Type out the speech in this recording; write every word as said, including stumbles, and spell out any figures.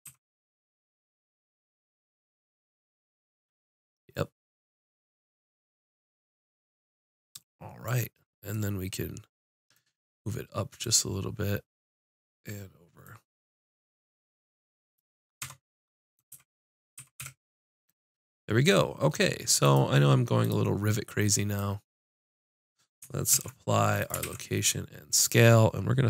Yep. All right. And then we can move it up just a little bit and over. There we go. Okay, so I know I'm going a little Rivet crazy now. Let's apply our location and scale, and we're going to